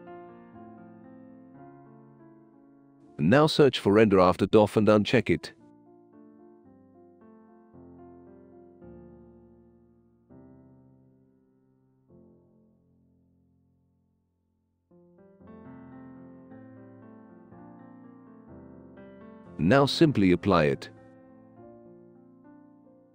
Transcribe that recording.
Now search for render after DOF and uncheck it. Now simply apply it.